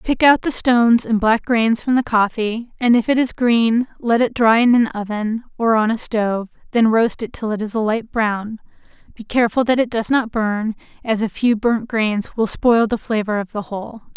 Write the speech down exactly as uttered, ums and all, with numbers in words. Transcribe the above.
Pick out the stones and black grains from the coffee, and if it is green, let it dry in an oven or on a stove, then roast it till it is a light brown. Be careful that it does not burn, as a few burnt grains will spoil the flavor of the whole.